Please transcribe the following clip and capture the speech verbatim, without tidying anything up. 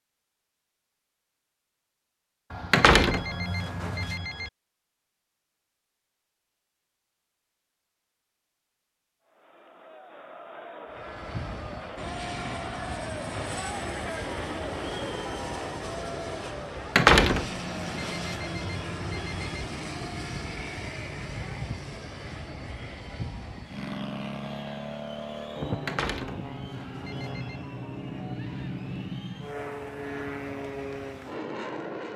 (no speech)